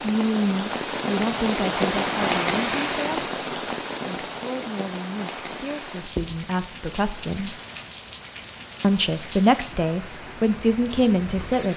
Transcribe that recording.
You mean you don't think I can get Harvey for us? Extraordinarily meek, fearless Susan asked the question. Conscious, the next day, when Susan came in to sit with